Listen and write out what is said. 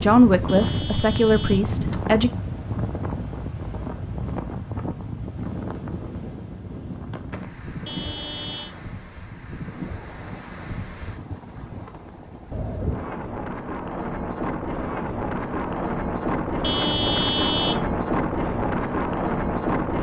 John Wycliffe, a secular priest,